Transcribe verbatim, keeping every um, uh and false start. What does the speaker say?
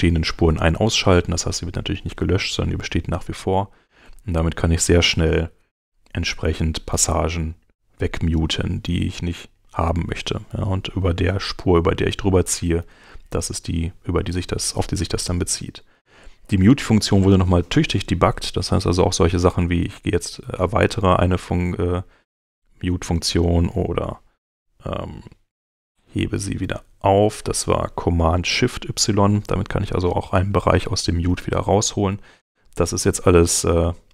bestehenden Spuren ein- ausschalten. Das heißt, sie wird natürlich nicht gelöscht, sondern die besteht nach wie vor. Und damit kann ich sehr schnell entsprechend Passagen wegmuten, die ich nicht haben möchte. Ja, und über der Spur, über der ich drüber ziehe, das ist die, über die sich das, auf die sich das dann bezieht. Die Mute-Funktion wurde nochmal tüchtig debuggt. Das heißt also auch solche Sachen wie, ich gehe jetzt, äh, erweitere eine Fun- äh, Mute-Funktion oder ähm, hebe sie wieder auf. Das war Command-Shift-Y. Damit kann ich also auch einen Bereich aus dem Mute wieder rausholen. Das ist jetzt alles äh,